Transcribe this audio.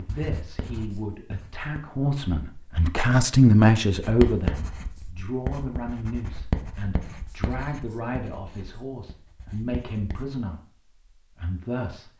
this, he would attack horsemen, and casting the meshes over them, draw the running noose, and drag the rider off his horse, and make him prisoner. And thus